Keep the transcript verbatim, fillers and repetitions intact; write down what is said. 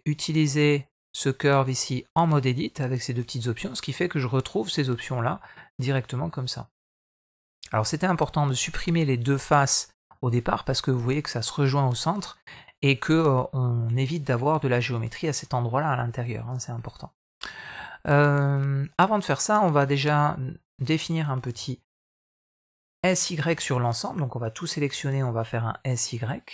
utiliser ce curve ici en mode edit avec ces deux petites options, ce qui fait que je retrouve ces options-là directement comme ça. Alors c'était important de supprimer les deux faces au départ parce que vous voyez que ça se rejoint au centre et que euh, on évite d'avoir de la géométrie à cet endroit-là à l'intérieur, hein, c'est important. Euh, avant de faire ça, on va déjà définir un petit S Y sur l'ensemble, donc on va tout sélectionner, on va faire un S Y.